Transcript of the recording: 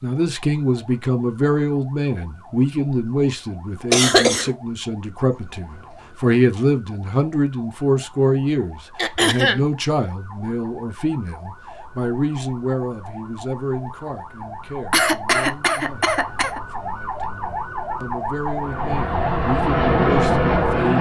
Now this king was become a very old man, weakened and wasted with age and sickness and decrepitude, for he had lived 180 years, and had no child, male or female, by reason whereof he was ever in cark and care from long time, from night to morning. I'm a very old man, weakened and wasted with age